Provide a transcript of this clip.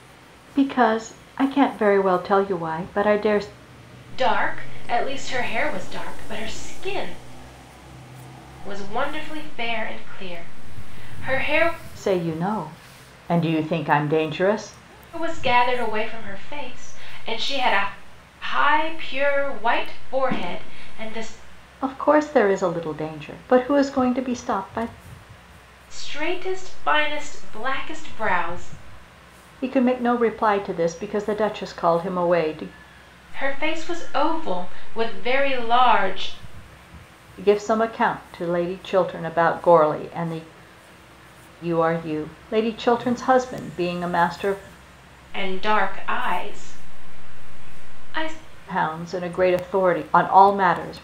Because I can't very well tell you why, but I dare... Dark? At least her hair was dark, but her skin was wonderfully fair and clear. Her hair... Say you know. And do you think I'm dangerous? It was gathered away from her face, and she had a high, pure, white forehead, and this... Of course there is a little danger, but who is going to be stopped by... Straightest, finest, blackest brows. He could make no reply to this because the Duchess called him away to... Her face was oval, with very large... To give some account to Lady Chiltern about Goarly and the... You are you, Lady Chiltern's husband, being a master of... And dark eyes. Hounds and a great authority on all matters.